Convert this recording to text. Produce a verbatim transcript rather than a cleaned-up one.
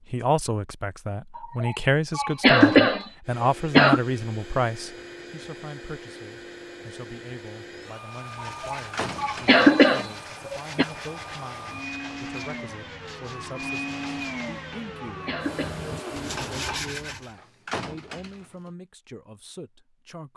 He also expects that, when he carries his goods to market and offers them at a reasonable price, he shall find purchasers, and shall be able, by the money he acquires, to supply him with those commodities which are requisite for his subsistence. The inky was black, made only from a mixture of soot, charcoal,